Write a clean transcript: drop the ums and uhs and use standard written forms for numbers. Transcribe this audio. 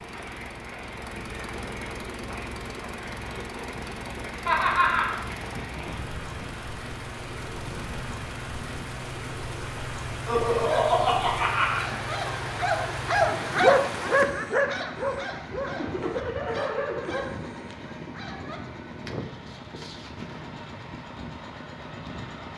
(no speech)